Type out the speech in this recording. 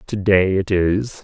Today it is